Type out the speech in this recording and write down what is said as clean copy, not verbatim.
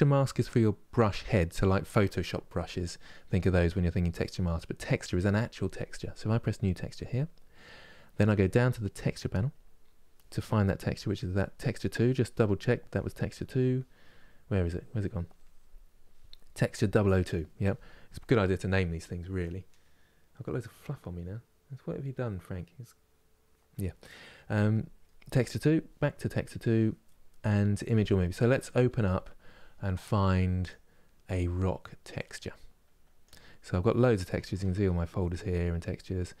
Texture mask is for your brush head, so like Photoshop brushes. Think of those when you're thinking texture mask, but texture is an actual texture. So if I press new texture here, then I go down to the texture panel to find that texture, which is that texture 2. Just double check that was texture 2. Where is it? Where's it gone? Texture 002. Yep. It's a good idea to name these things, really. I've got loads of fluff on me now. What have you done, Frank? Yeah. Texture 2, back to texture 2, and image or movie. So let's open up and find a rock texture. So I've got loads of textures. You can see all my folders here and textures.